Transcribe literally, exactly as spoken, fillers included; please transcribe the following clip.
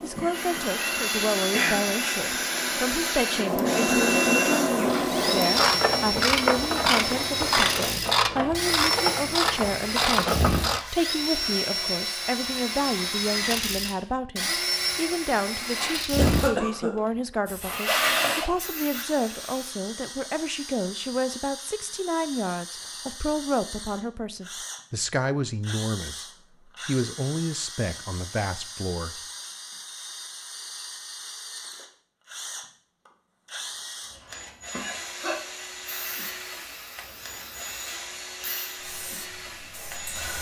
His clothes I took, was a well-ordered ballet suite, from his bedchamber into an adjoining room. There, after removing the contents of his pocket, I hung them neatly over a chair and departed, taking with me, of course, everything of value the young gentleman had about him, even down to the two brilliant rubies he wore in his garter buckles. You possibly observed also that wherever she goes she wears about sixty-nine yards of pearl rope upon her person. The sky was enormous. He was only a speck on the vast floor.